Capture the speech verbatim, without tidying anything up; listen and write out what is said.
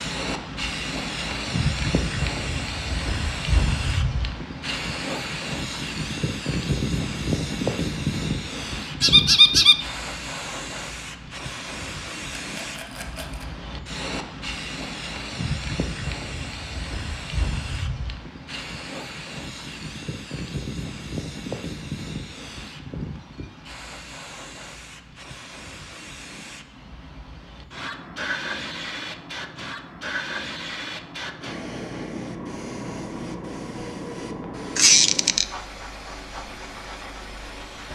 (no speech)